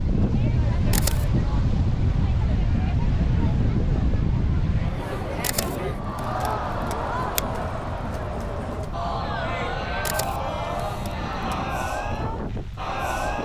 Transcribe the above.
(no speech)